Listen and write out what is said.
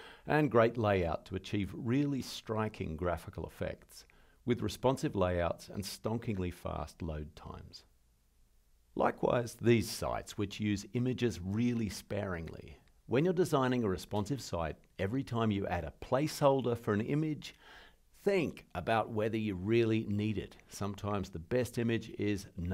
and great layout to achieve really striking graphical effects, with responsive layouts and stonkingly fast load times. Likewise, these sites, which use images really sparingly. When you're designing a responsive site, every time you add a placeholder for an image, think about whether you really need it. Sometimes the best image is